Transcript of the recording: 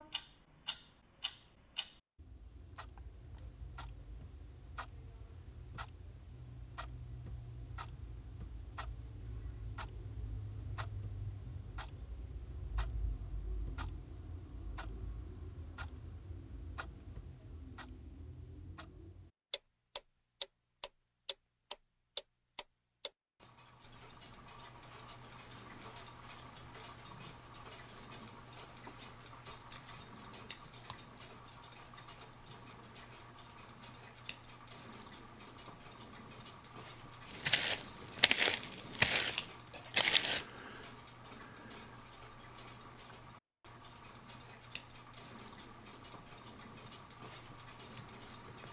(no speech)